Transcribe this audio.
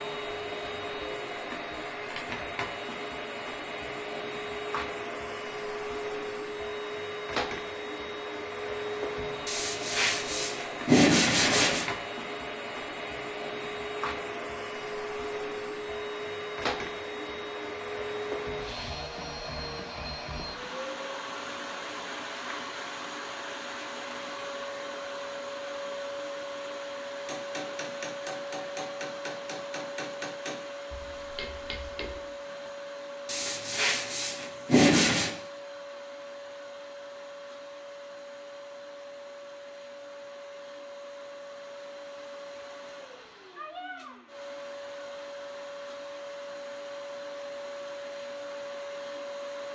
(no speech)